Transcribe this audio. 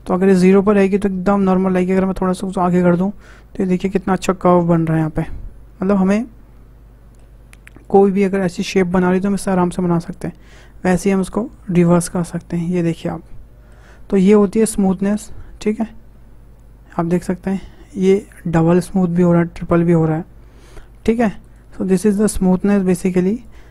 तो अगर ये 0 पर रहेगी तो एकदम नॉर्मल रहेगी। अगर मैं थोड़ा सा उसको आगे कर दूँ तो ये देखिए कितना अच्छा कर्व बन रहा है यहाँ पे। मतलब हमें कोई भी अगर ऐसी शेप बना रही तो हम इससे आराम से बना सकते हैं, वैसे ही हम उसको रिवर्स कर सकते हैं। ये देखिए आप, तो ये होती है स्मूथनेस, ठीक है। आप देख सकते हैं ये डबल स्मूथ भी हो रहा है, ट्रिपल भी हो रहा है, ठीक है। So this is the smoothness basically.